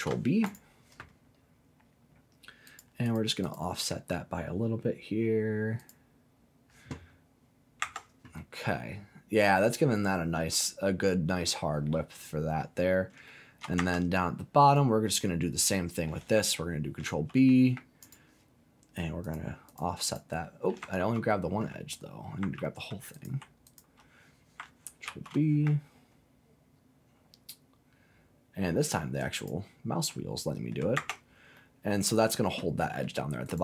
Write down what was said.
Control B. And we're just going to offset that by a little bit here. Okay. Yeah, that's giving that a good, nice hard lip for that there. And then down at the bottom, we're just going to do the same thing with this. We're going to do Control B. And we're going to offset that. Oh, I only grabbed the one edge, though. I need to grab the whole thing. Control B. And this time, the actual mouse wheel is letting me do it. And so that's going to hold that edge down there at the bottom.